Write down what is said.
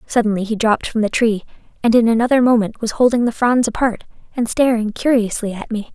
Suddenly he dropped from the tree, and in another moment was holding the fronds apart and staring curiously at me.